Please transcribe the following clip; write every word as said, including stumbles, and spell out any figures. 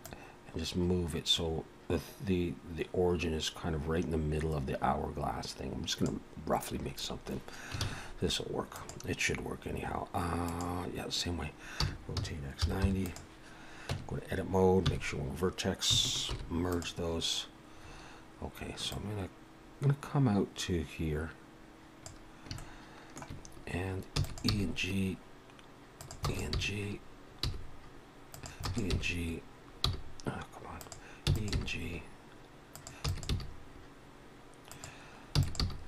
and just move it so the, the, the origin is kind of right in the middle of the hourglass thing. I'm just going to roughly make something. This will work. It should work anyhow. Uh, yeah, same way. Rotate X ninety. Go to edit mode. Make sure we're vertex. Merge those. Okay, so I'm gonna I'm gonna come out to here. And E and G, E and G, E and G. Oh, come on. E and G.